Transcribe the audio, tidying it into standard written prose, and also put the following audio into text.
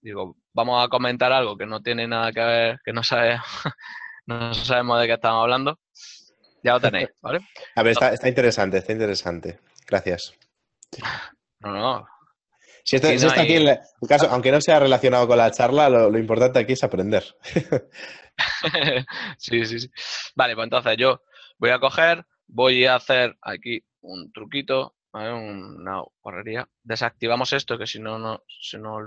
digo, vamos a comentar algo que no tiene nada que ver, que no sabemos de qué estamos hablando. Ya lo tenéis, ¿vale? A ver, está interesante. Gracias. No. Si esto está aquí en el caso, aunque no sea relacionado con la charla, lo importante aquí es aprender. Sí. Vale, pues entonces yo voy a hacer aquí un truquito, ¿vale? Una correría. Desactivamos esto, que si no